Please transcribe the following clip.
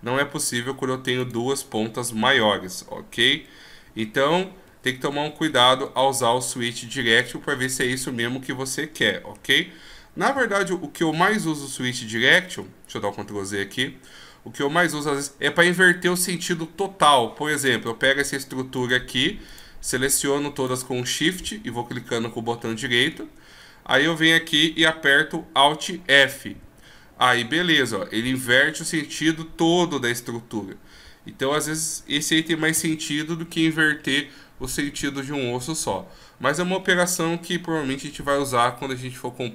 não é possível quando eu tenho duas pontas maiores, ok? Então, tem que tomar um cuidado ao usar o switch direct para ver se é isso mesmo que você quer, ok? Na verdade, o que eu mais uso o switch direction, deixa eu dar um Ctrl Z aqui, o que eu mais uso às vezes é para inverter o sentido total. Por exemplo, eu pego essa estrutura aqui, seleciono todas com Shift e vou clicando com o botão direito. Aí eu venho aqui e aperto Alt F. Aí beleza, ó, ele inverte o sentido todo da estrutura. Então às vezes esse aí tem mais sentido do que inverter o sentido de um osso só. Mas é uma operação que provavelmente a gente vai usar quando a gente for comprar